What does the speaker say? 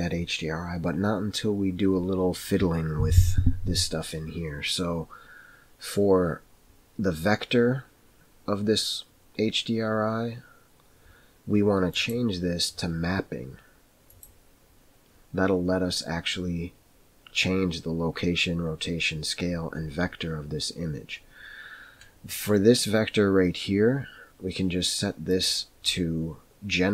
that HDRI, but not until we do a little fiddling with this stuff in here. So for the vector of this HDRI, we want to change this to mapping. That'll let us actually change the location, rotation, scale, and vector of this image. For this vector right here, we can just set this to generate